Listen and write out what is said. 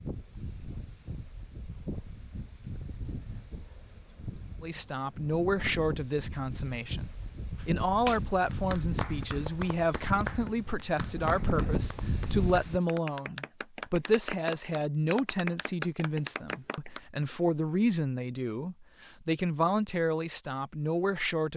Stop nowhere short of this consummation. In all our platforms and speeches, we have constantly protested our purpose to let them alone. But this has had no tendency to convince them, and for the reason they do, they can voluntarily stop nowhere short